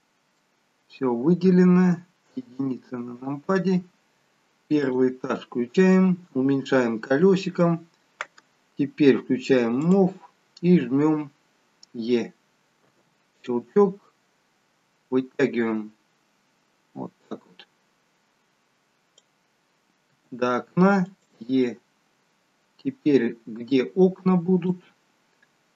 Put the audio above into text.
Все выделено. Единица на нампаде. Первый этаж включаем. Уменьшаем колесиком. Теперь включаем MOV и жмем E. Щелчок. Вытягиваем вот так вот до окна E. Теперь где окна будут,